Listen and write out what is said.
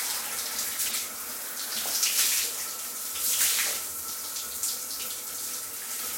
(no speech)